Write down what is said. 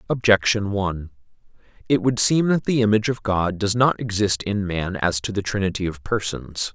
Objection 1. It would seem that the image of God does not exist in man as to the Trinity of persons.